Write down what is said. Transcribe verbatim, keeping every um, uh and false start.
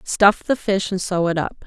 Stuff the fish and sew it up.